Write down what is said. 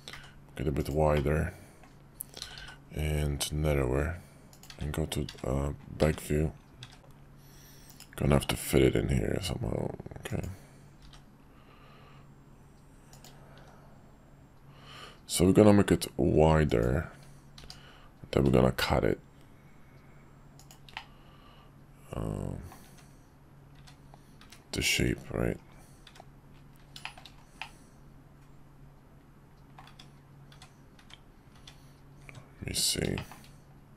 Get a bit wider and narrower, and go to back view. Gonna have to fit it in here somehow. Okay. So we're gonna make it wider, then we're gonna cut it. The shape, right? Let me see.